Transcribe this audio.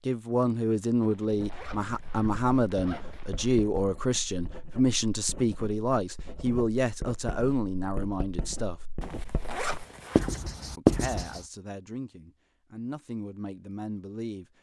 give one who is inwardly a Mohammedan, a Jew or a Christian permission to speak what he likes, he will yet utter only narrow-minded stuff. Care as to their drinking, and nothing would make the men believe